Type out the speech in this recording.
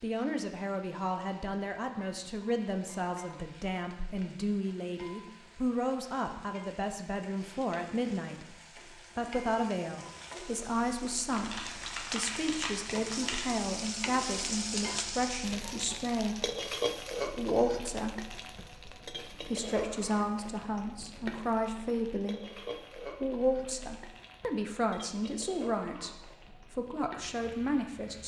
The owners of Harrowby Hall had done their utmost to rid themselves of the damp and dewy lady who rose up out of the best bedroom floor at midnight, but without avail. His eyes were sunk, his features deadly pale and gathered into an expression of despair. "Walter!" He stretched his arms to Hans and cried feebly, "Walter, don't be frightened, it's all right." For Gluck showed manifest